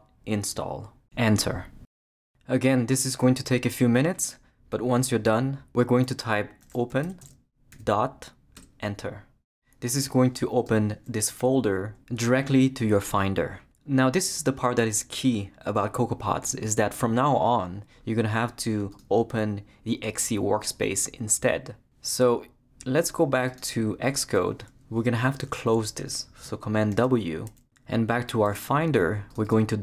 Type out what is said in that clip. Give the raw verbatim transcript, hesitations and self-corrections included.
install, enter. Again, this is going to take a few minutes, but once you're done, we're going to type open dot enter. This is going to open this folder directly to your Finder. Now this is the part that is key about CocoaPods, is that from now on, you're gonna have to open the X E workspace instead. So let's go back to Xcode. We're gonna have to close this. So Command W, and back to our Finder, we're going to